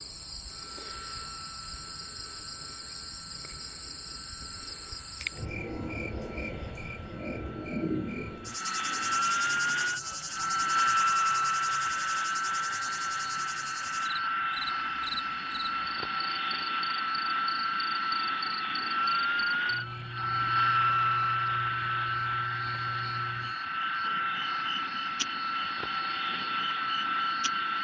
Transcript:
(no speech)